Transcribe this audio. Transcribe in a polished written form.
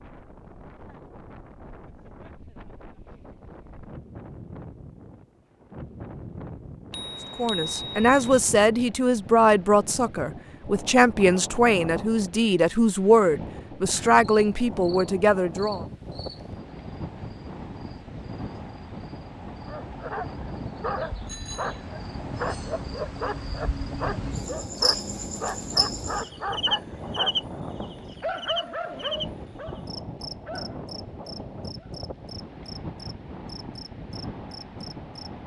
Cornus, and as was said, he to his bride brought succor, with champions twain, at whose deed, at whose word, the straggling people were together drawn.